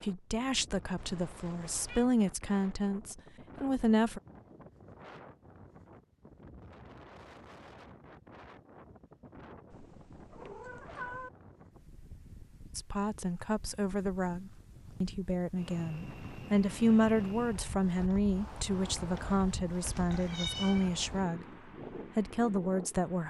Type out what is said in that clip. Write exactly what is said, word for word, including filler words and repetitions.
He dashed the cup to the floor, spilling its contents, and with an effort, pots and cups over the rug. Hugh Barrett again, and a few muttered words from Henri, to which the Vicomte had responded with only a shrug, had killed the words that were